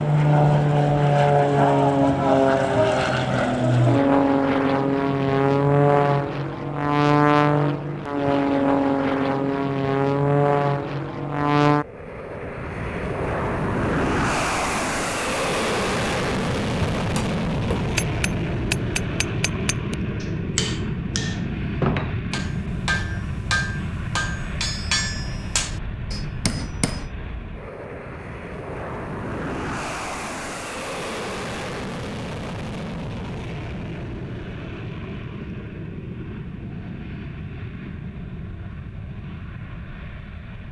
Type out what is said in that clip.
(no speech)